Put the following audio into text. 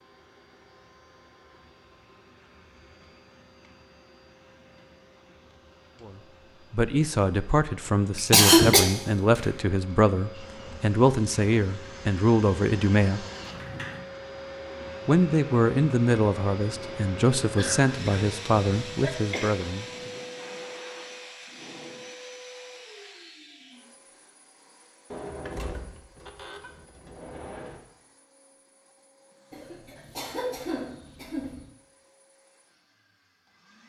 But Esau departed from the city of Hebron and left it to his brother, and dwelt in Seir, and ruled over Idumea. When they were in the middle of harvest, and Joseph was sent by his father with his brethren,